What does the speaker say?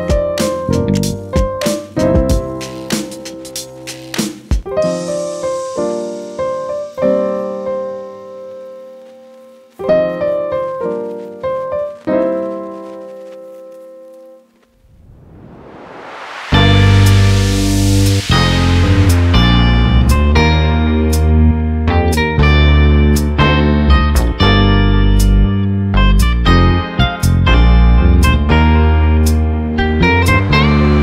(no speech)